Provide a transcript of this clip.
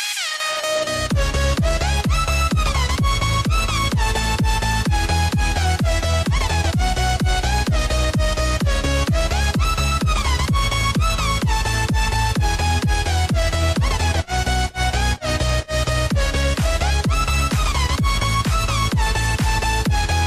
(no speech)